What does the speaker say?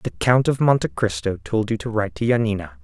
The Count of Monte Cristo told you to write to Janina.